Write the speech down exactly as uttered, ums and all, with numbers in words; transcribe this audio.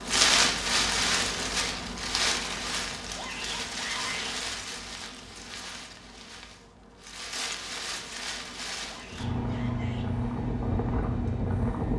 (no speech)